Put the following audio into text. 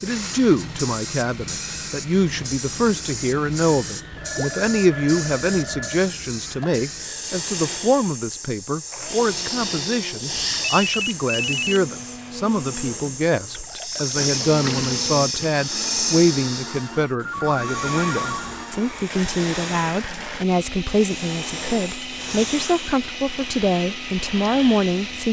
It is due to my cabinet that you should be the first to hear and know of it, and if any of you have any suggestions to make as to the form of this paper or its composition, I shall be glad to hear them. Some of the people gasped, as they had done when they saw Tad waving the Confederate flag at the window. He continued aloud, and as complacently as he could, "Make yourself comfortable for today, and tomorrow morning, since